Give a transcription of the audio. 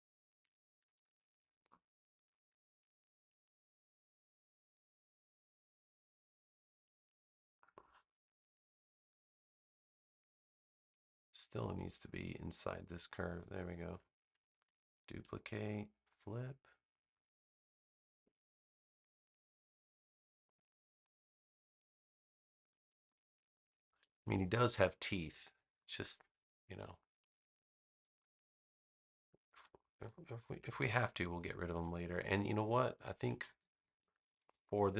Still needs to be inside this curve. There we go. Duplicate, flip. I mean, he does have teeth. It's just, you know, if we have to, we'll get rid of them later. And you know what? I think for